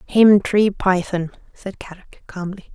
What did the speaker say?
"Him tree python," said Kadok calmly.